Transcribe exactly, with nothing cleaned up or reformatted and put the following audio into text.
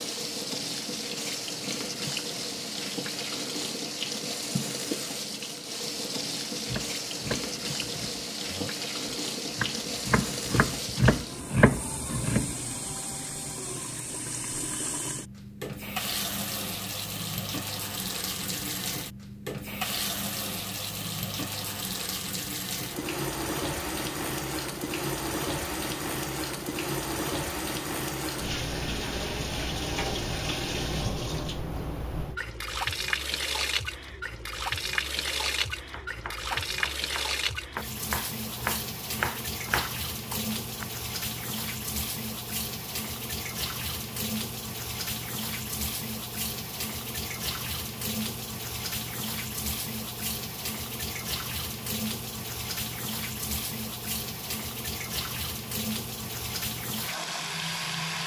(no speech)